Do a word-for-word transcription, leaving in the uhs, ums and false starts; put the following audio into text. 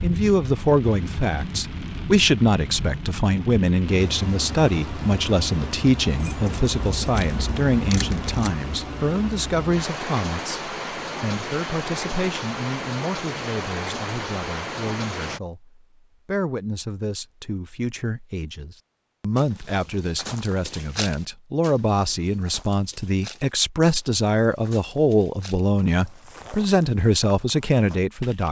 In view of the foregoing facts, we should not expect to find women engaged in the study, much less in the teaching, of physical science during ancient times. Her own discoveries of comets and her participation in the immortal labors of her brother, William Herschel, bear witness of this to future ages. A month after this interesting event, Laura Bassi, in response to the expressed desire of the whole of Bologna, presented herself as a candidate for the doctorate.